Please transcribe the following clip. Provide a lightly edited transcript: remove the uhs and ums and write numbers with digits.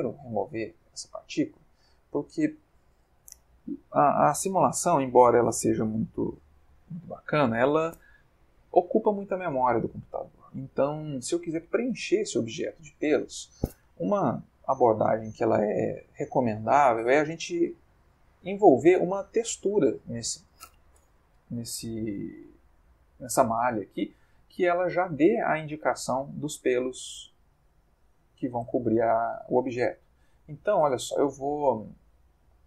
remover essa partícula, porque a simulação, embora ela seja muito bacana, ela ocupa muita memória do computador. Então, se eu quiser preencher esse objeto de pelos, uma abordagem que ela é recomendável é a gente envolver uma textura nessa malha aqui, que ela já dê a indicação dos pelos que vão cobrir o objeto. Então, olha só, eu vou